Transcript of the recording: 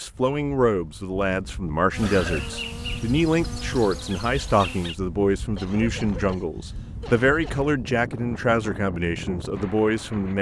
flowing robes of the lads from the Martian deserts, the knee-length shorts and high stockings of the boys from the Venusian jungles, the vari-colored jacket and trouser combinations of the boys from the